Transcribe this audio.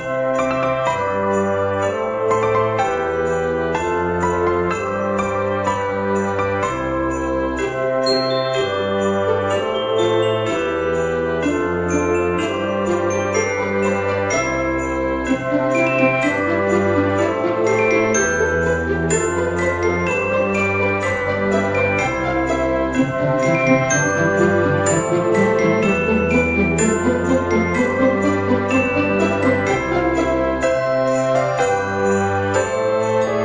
(no speech)